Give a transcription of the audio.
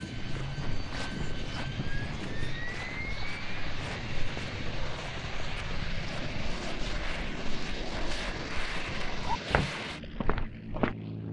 (no speech)